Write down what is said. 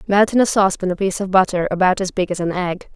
Melt in a saucepan a piece of butter about as big as an egg.